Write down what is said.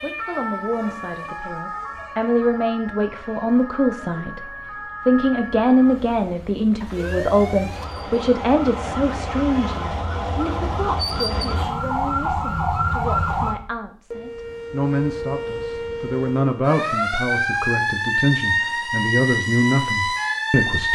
Wakeful on the warm side of the pillow, Emily remained wakeful on the cool side, thinking again and again of the interview with Alban, which had ended so strangely, and of the thoughts to occur when we listened to what my aunt said. No men stopped us, for there were none about in the Palace of Corrective Detention, and the others knew nothing. Nick was